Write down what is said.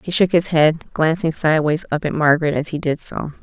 He shook his head, glancing sideways up at Margaret as he did so.